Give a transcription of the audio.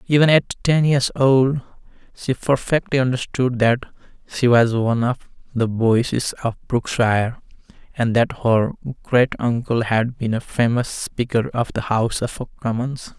Even at 10 years old, she perfectly understood that she was one of the voices of Brookshire, and that her great-uncle had been a famous Speaker of the House of Commons.